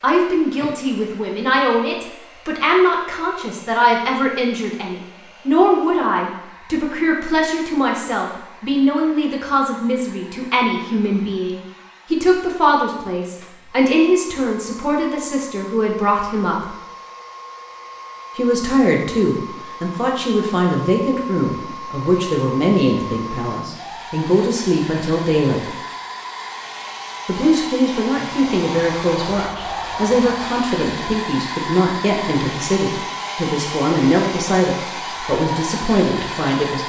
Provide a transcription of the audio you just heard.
I've been guilty with women, I own it, but am not conscious that I have ever injured any. Nor would I, to procure pleasure to myself, be knowingly the cause of misery to any human being." He took the father's place, and in his turn supported the sister who had brought him up. She was tired too, and thought she would find a vacant room, of which there were many in the big palace, and go to sleep until daylight. The Blueskins were not keeping a very close watch, as they were confident the Pinkies could not get into the city. To this form and knelt beside it, but was disappointed to find it was